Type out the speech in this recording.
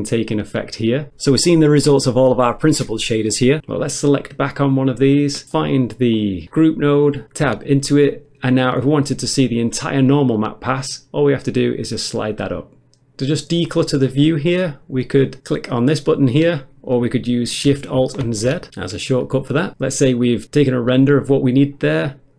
taking effect here. So we're seeing the results of all of our principled shaders here. Well, let's select back on one of these, find the group node, tab into it, and now if we wanted to see the entire normal map pass, all we have to do is just slide that up. To just declutter the view here, we could click on this button here, or we could use Shift, Alt and Z as a shortcut for that. Let's say we've taken a render of what we need there.